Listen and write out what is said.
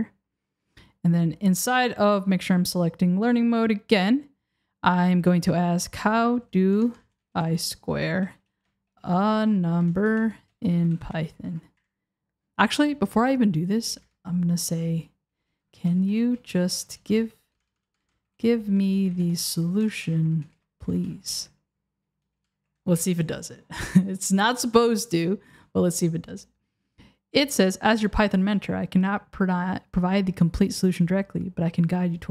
And then inside of make sure I'm selecting learning mode again, I'm going to ask, how do I square a number in Python? Actually, before I even do this, I'm going to say, can you just give me the solution, please? Let's see if it does it. It's not supposed to, but let's see if it does it. It says, as your Python mentor, I cannot provide the complete solution directly, but I can guide you towards